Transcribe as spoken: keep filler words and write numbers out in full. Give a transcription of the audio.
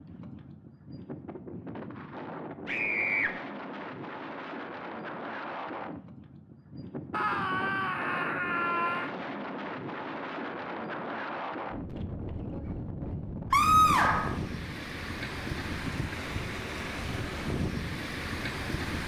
(no speech)